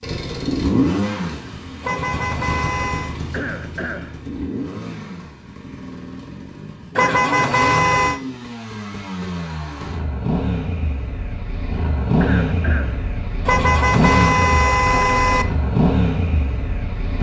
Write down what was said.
(no speech)